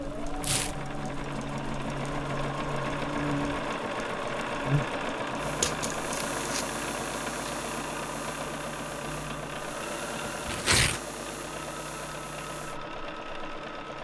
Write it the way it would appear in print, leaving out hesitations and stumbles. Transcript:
(no speech)